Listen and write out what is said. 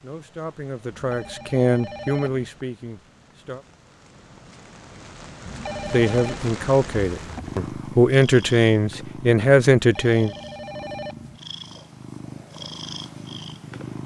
No stopping of the tracks can, humanly speaking, stop. They have inculcated, who entertains and has entertained